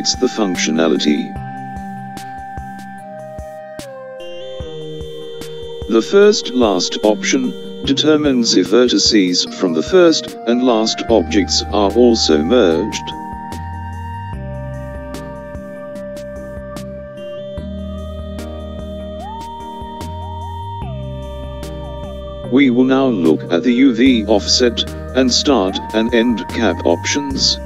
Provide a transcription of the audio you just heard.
It's the functionality. The first last option determines if vertices from the first and last objects are also merged. We will now look at the UV offset and start and end cap options.